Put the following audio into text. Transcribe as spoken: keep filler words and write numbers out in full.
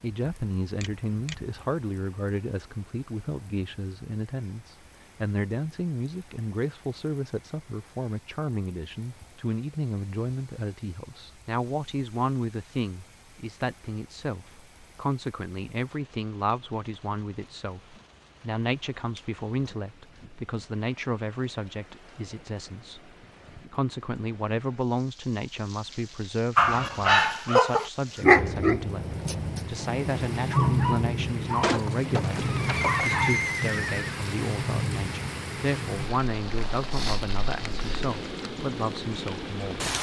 A Japanese entertainment is hardly regarded as complete without geishas in attendance, and their dancing, music, and graceful service at supper form a charming addition to an evening of enjoyment at a tea house. Now what is one with a thing is that thing itself. Consequently, everything loves what is one with itself. Now nature comes before intellect, because the nature of every subject is its essence. Consequently, whatever belongs to nature must be preserved likewise in such subjects as have intellect. To say that a natural inclination is not well regulated is to derogate from the order of nature. Therefore, one angel does not love another as himself, but loves himself more.